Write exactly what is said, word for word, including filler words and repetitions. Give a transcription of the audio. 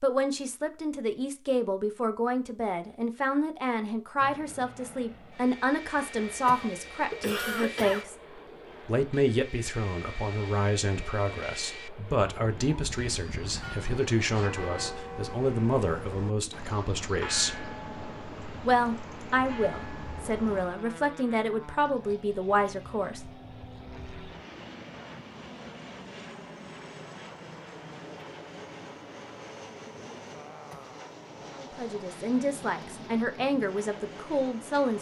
But when she slipped into the east gable before going to bed and found that Anne had cried herself to sleep, an unaccustomed softness crept into her face. Light may yet be thrown upon her rise and progress, but our deepest researches have hitherto shown her to us as only the mother of a most accomplished race. Well, I will, said Marilla, reflecting that it would probably be the wiser course. Prejudice and dislikes, and her anger was of the cold, sullen